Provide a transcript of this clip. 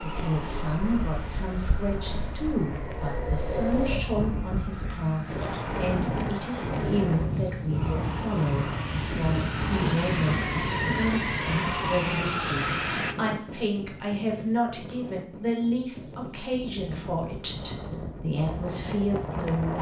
King Sun got some scratches too, but the sun shone on his path, and it is him that we will follow, for he was an excellent and resolute youth." "I think I have not given the least occasion for it." The atmosphere blew